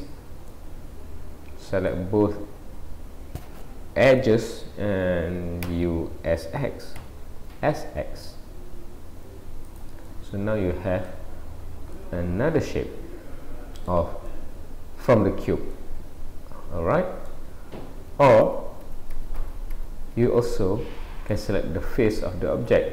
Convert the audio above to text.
select both edges and view SX. So now you have another shape from the cube. Alright, or you also can select the face of the object